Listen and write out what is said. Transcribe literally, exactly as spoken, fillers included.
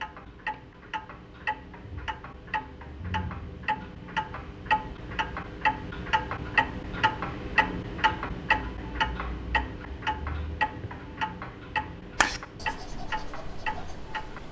(no speech)